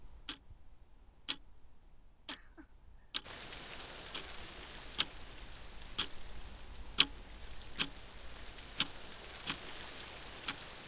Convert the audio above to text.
(no speech)